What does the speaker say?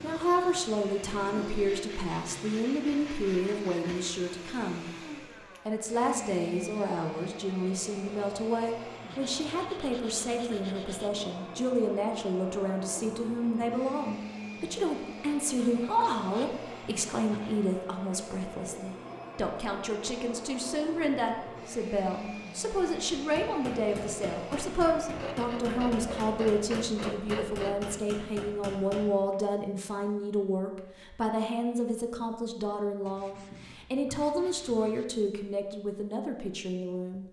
Now, however slowly time appears to pass, the end of any period of waiting is sure to come, and its last days or hours generally seem to melt away. When she had the papers safely in her possession, Julia naturally looked around to see to whom they belonged. "But you don't answer them all," exclaimed Edith almost breathlessly. "Don't count your chickens too soon, Brenda," said Belle. "Suppose it should rain on the day of the sale, or suppose—" Dr. Holmes called their attention to the beautiful landscape hanging on one wall done in fine needlework by the hands of his accomplished daughter-in-law, and he told them a story or two connected with another picture in the room.